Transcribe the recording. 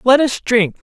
Let us drink.